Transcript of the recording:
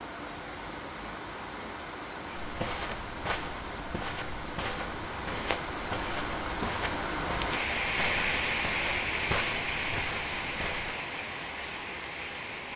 (no speech)